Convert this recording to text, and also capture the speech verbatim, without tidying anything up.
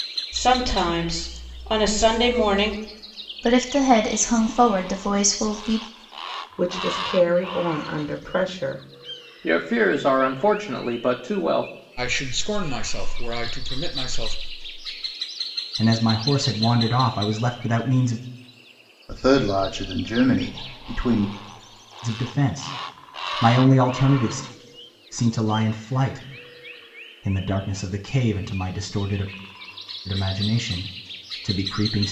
Sometimes, on a Sunday morning. But if the head is hung forward, the voice will be... which is carried on under pressure. Your fears are unfortunately but too well. I should scorn myself were I to permit myself. And as my horse had wandered off, I was left without means of... a third larger than Germany, between... of defense. My only alternatives seemed to lie in flight, in the darkness of the cave, and to my distorted imagination, to be creeping